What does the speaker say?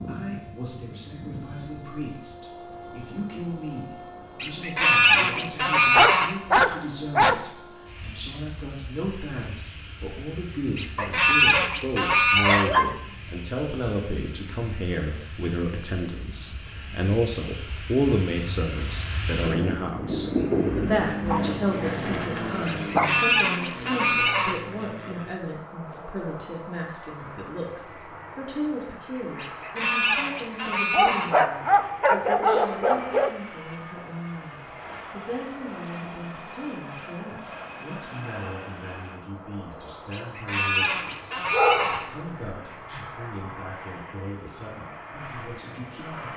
I was their sacrificing priest. If you kill me, you shall die in eternity only to deserve it. And shall have got no thanks for all the good I did both. Moreover, and tell Penelope to come here with her attendants, and also all the maidservants that are in the house. That which held the Templar's eyes and something in his countenance that at once more evident than superlative masculine good looks. Her tone was peculiar, and she spoke in a sort of waiting manner, as though she were reading something in her own mind. But then her manner became peculiar throughout. What manner of man would you be to stand here and restless? Some god should bring him back here all of a sudden, if he were to be king.